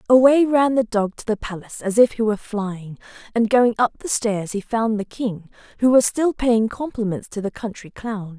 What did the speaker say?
Away ran the dog to the palace as if he were flying, and going up the stairs he found the king, who was still paying compliments to the country clown.